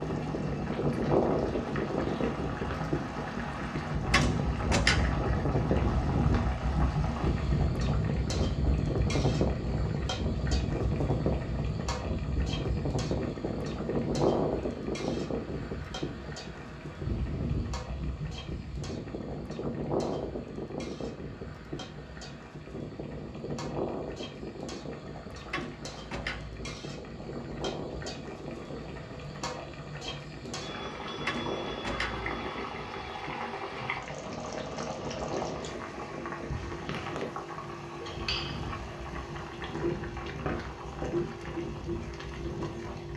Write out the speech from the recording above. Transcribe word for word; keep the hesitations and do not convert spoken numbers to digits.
(no speech)